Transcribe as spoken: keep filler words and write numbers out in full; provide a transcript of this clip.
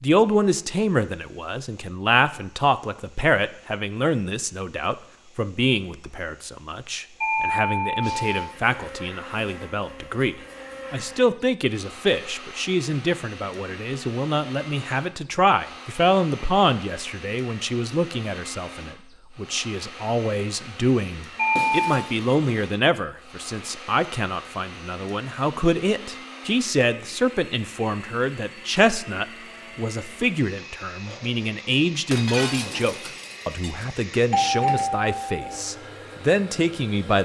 The old one is tamer than it was, and can laugh and talk like the parrot, having learned this, no doubt, from being with the parrot so much, and having the imitative faculty in a highly developed degree. I still think it is a fish, but she is indifferent about what it is and will not let me have it to try. She fell in the pond yesterday when she was looking at herself in it, which she is always doing. It might be lonelier than ever, for since I cannot find another one, how could it? She said the serpent informed her that chestnut was a figurative term, meaning an aged and moldy joke. Who hath again shown us thy face, then taking me by